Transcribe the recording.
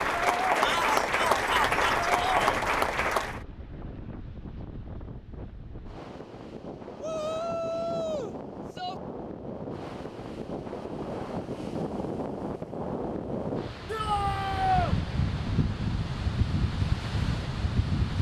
(no speech)